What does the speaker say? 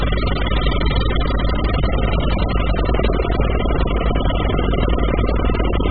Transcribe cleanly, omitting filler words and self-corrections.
(no speech)